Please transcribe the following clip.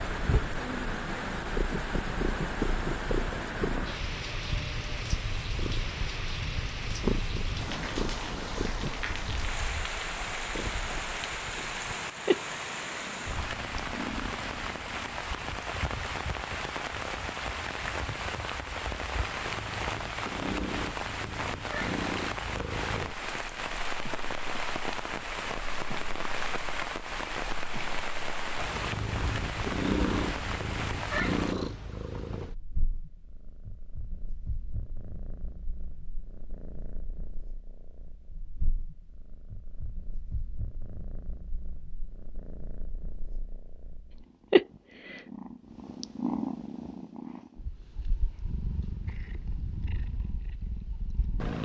(no speech)